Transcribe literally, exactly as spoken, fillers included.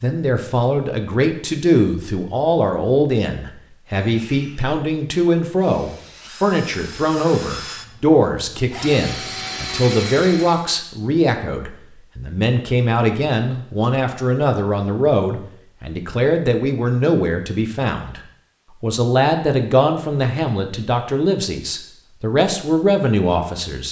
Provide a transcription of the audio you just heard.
Then there followed a great to do through all our old inn, heavy feet pounding to and fro, furniture thrown over, doors kicked in, until the very rocks re echoed, and the men came out again, one after another, on the road, and declared that we were nowhere to be found. 'Was a lad that had gone from the hamlet to Dr. Livesey's. The rest were revenue officers.